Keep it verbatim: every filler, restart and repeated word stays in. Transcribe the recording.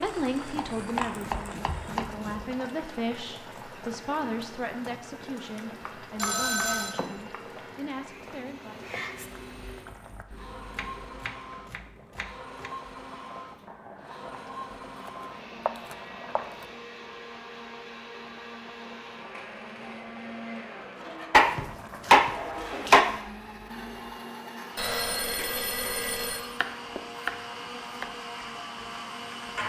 At length he told them everything. With the laughing of the fish, his father's threatened execution, and his own banishment, and asked their advice.